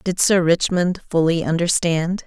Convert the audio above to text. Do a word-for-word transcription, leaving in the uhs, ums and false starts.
Did Sir Richmond fully understand?